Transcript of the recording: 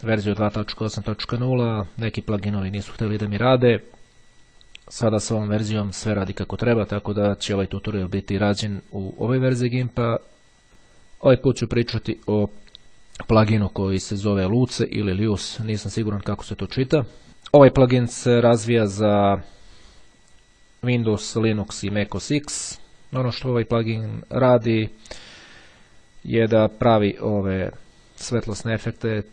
verziju 2.8.0, neki pluginovi nisu htjeli da mi rade. Sada sa ovom verzijom sve radi kako treba, tako da će ovaj tutorial biti rađen u ovoj verziji Gimpa. Ovaj put ću pričati o pluginu koji se zove Luce ili Luce, nisam siguran kako se to čita. Ovaj plugin se razvija za Windows, Linux i Mac OS X. Ono što ovaj plugin radi je da pravi ove svetlosne efekte